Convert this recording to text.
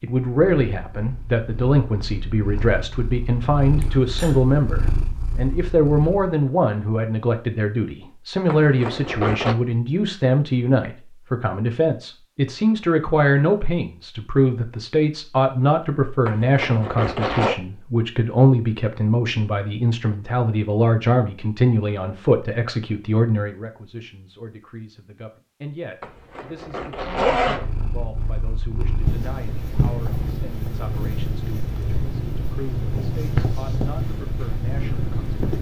It would rarely happen that the delinquency to be redressed would be confined to a single member, and if there were more than one who had neglected their duty, similarity of situation would induce them to unite for common defense. It seems to require no pains to prove that the states ought not to prefer a national constitution which could only be kept in motion by the instrumentality of a large army continually on foot to execute the ordinary requisitions or decrees of the government. And yet, this is the key involved by those who wish to deny it the power to extend its operations to individuals, to prove that the states ought not to prefer a national constitution